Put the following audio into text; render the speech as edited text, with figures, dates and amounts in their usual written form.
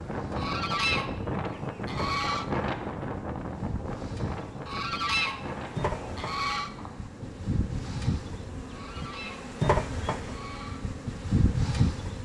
(no speech)